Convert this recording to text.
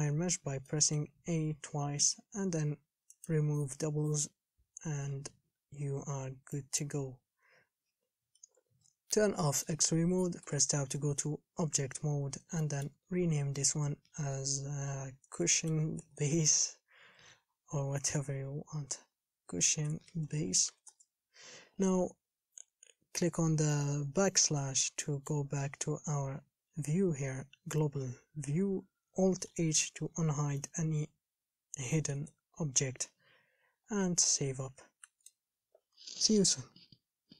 mesh by pressing A twice and then remove doubles, and you are good to go. Turn off X-ray mode, press tab to go to object mode, and then rename this one as cushion base or whatever you want. Cushion base. Now click on the backslash to go back to our view here, global view, Alt H to unhide any hidden object, and save up. See you soon.